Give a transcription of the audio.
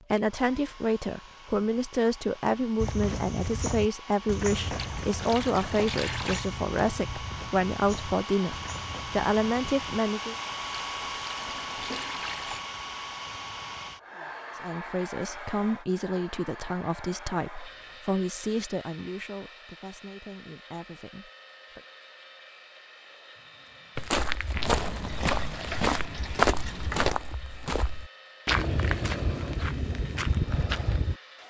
An attentive waiter who ministers to every movement and anticipates every wish is also a favorite with the Thoracic when out for dinner. The Alimentive manages and phrases come easily to the tongue of this type, for he sees the unusual, the fascinating in everything.